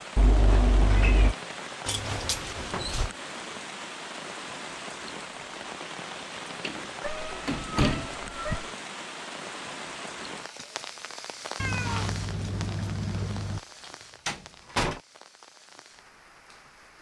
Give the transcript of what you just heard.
(no speech)